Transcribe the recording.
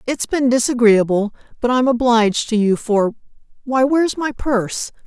It's been disagreeable, but I'm obliged to you for... Why, where's my purse?